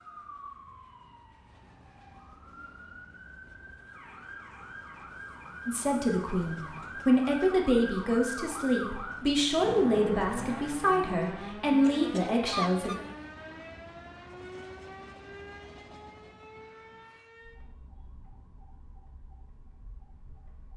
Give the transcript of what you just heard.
Said to the queen, "Whenever the baby goes to sleep, be sure you lay the basket beside her and leave the eggshells in."